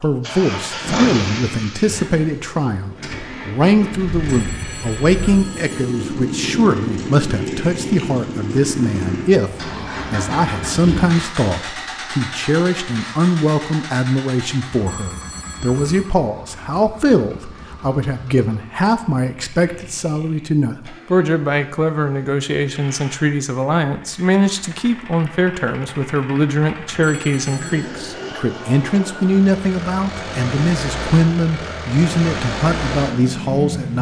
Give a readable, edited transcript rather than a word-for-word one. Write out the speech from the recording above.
Her voice, thrilling with anticipated triumph, rang through the room, awaking echoes which surely must have touched the heart of this man if, as I had sometimes thought, he cherished an unwelcome admiration for her. There was a pause. How filled, I would have given half my expected salary to nothing. Forged by clever negotiations and treaties of alliance, managed to keep on fair terms with her belligerent Cherokees and Creeks. Entrance we knew nothing about, and the Mrs. Quinlan using it to hunt about these halls at night.